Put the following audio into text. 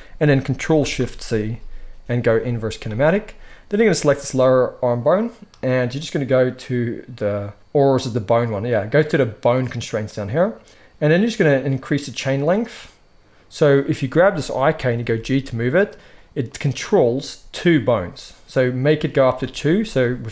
and then Control-Shift-C and go inverse kinematic. Then you're going to select this lower arm bone, and you're just going to go to the, or is it the bone one? Yeah, go to the bone constraints down here. And then you're just going to increase the chain length. So if you grab this IK and you go G to move it, it controls 2 bones. So make it go up to 2. So with